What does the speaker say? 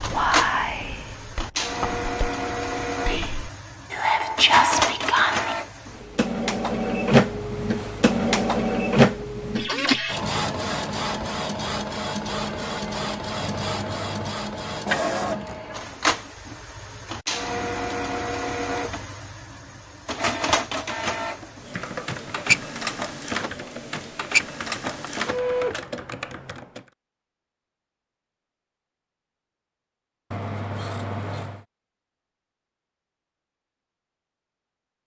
Why? You have just begun.